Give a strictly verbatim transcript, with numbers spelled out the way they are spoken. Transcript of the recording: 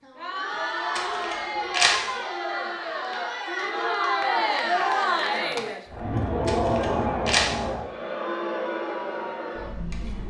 (no speech)